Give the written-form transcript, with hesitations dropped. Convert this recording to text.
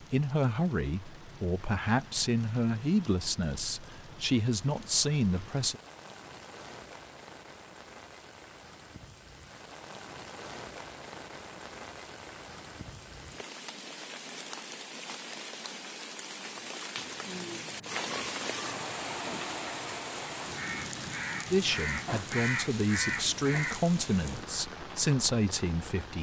In her hurry, or perhaps in her heedlessness, she has not seen the present. Vision had gone to these extreme continents since 1859.